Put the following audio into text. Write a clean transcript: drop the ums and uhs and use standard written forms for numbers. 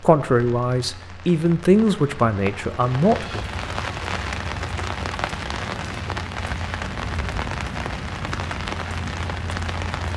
Contrariwise, even things which by nature are not good